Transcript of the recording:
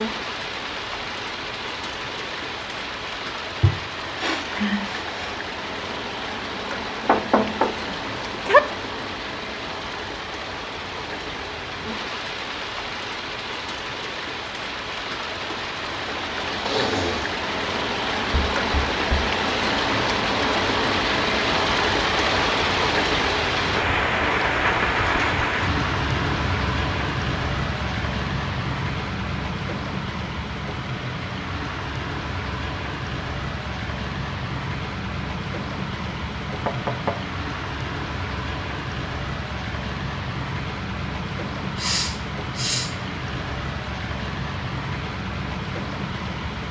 (no speech)